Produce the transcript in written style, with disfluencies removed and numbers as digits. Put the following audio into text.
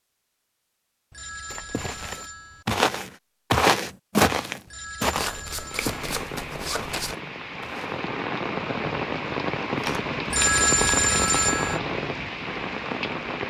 (no speech)